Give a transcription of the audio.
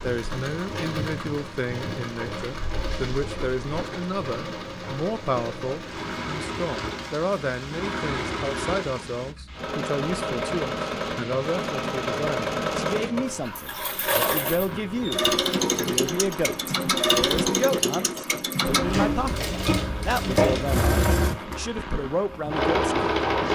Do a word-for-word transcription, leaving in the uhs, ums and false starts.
There is no individual thing in nature than which there is not another, more powerful and strong. There are then many things outside ourselves which are useful to us, and are therefore to be desired. She gave me something. What did Belle give you? She gave me a goat. Where's the goat, Hans? Put it in my pocket. That was all that. You should have put a rope round the goat's neck.